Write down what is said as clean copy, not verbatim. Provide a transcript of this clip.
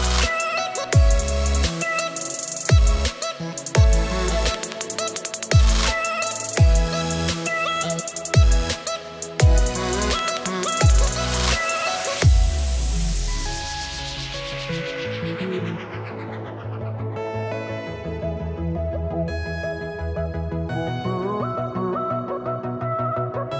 (no speech)